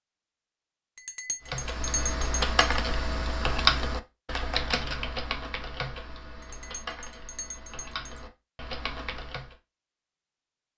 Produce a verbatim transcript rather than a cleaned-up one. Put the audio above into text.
(no speech)